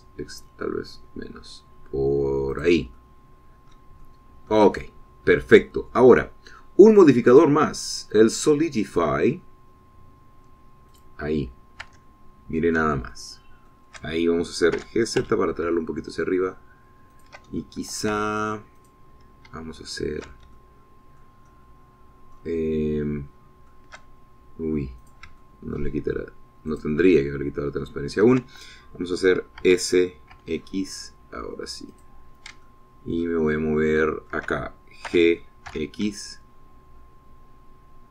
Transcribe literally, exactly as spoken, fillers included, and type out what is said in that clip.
tal vez menos. Por ahí. Ok, perfecto. Ahora, un modificador más. El Solidify. Ahí. Mire nada más. Ahí vamos a hacer G Z para traerlo un poquito hacia arriba. Y quizá vamos a hacer... Eh, uy, no le quité la... No tendría que haberle quitado la transparencia aún. Vamos a hacer S X. Ahora sí. Y me voy a mover acá. G X.